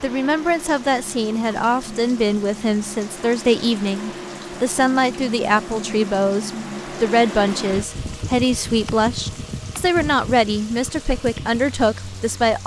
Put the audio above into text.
The remembrance of that scene had often been with him since Thursday evening. The sunlight through the apple tree boughs, the red bunches, Hetty's sweet blush. They were not ready, Mr. Pickwick undertook, despite